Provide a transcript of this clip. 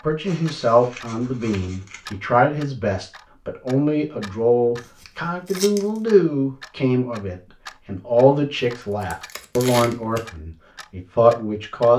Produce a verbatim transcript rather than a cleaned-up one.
Perching himself on the beam, he tried his best, but only a droll cock-a-doodle-doo came of it, and all the chicks laughed. Forlorn orphan, a thought which caused